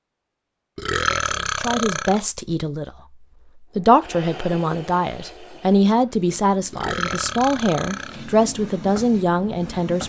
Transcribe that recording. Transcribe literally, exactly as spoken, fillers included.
tried his best to eat a little. The doctor had put him on a diet, and he had to be satisfied with a small hare dressed with a dozen young and tender